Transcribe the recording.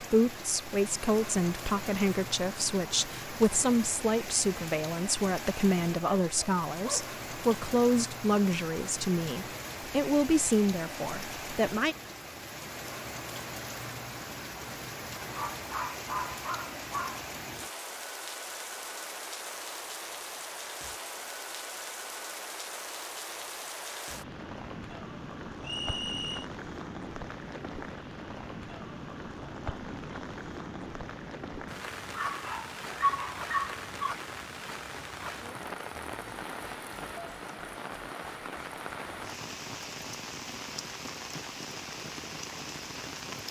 boots, waistcoats, and pocket handkerchiefs, which, with some slight superveillance, were at the command of other scholars, were closed luxuries to me. It will be seen, therefore, that my